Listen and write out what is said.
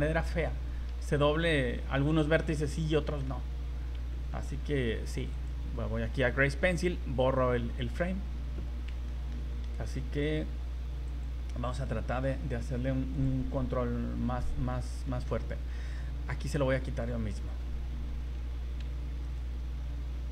manera fea, se doble algunos vértices sí y otros no. Así que sí, voy aquí a Grace Pencil, borro el frame. Así que vamos a tratar de hacerle un control más fuerte. Aquí se lo voy a quitar yo mismo.